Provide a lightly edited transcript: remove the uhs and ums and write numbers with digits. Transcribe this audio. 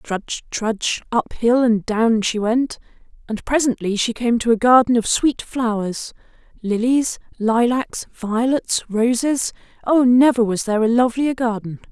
Trudge, trudge, uphill and down she went, and presently she came to a garden of sweet flowers, lilies, lilacs, violets, roses. Oh, never was there a lovelier garden.